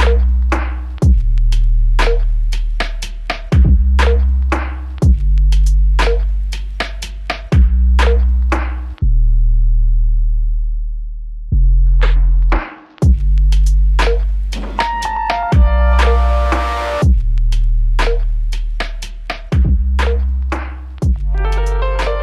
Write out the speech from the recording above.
(no speech)